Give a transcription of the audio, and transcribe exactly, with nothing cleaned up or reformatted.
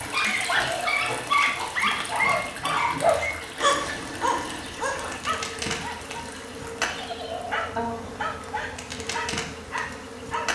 (no speech)